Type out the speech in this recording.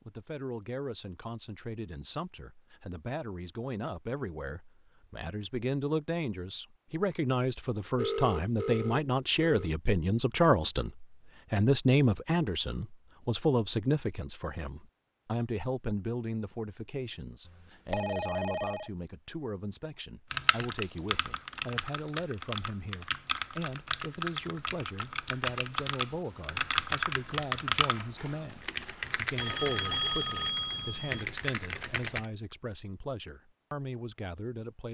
With the Federal garrison concentrated in Sumter and the batteries going up everywhere, matters began to look dangerous. He recognized for the first time that they might not share the opinions of Charleston, and this name of Anderson was full of significance for him. I am to help in building the fortifications, and as I am about to make a tour of inspection, I will take you with me. I have had a letter from him here, and if it is your pleasure and that of General Beauregard, I should be glad to join his command. He came forward quickly, his hand extended and his eyes expressing pleasure. The army was gathered at a place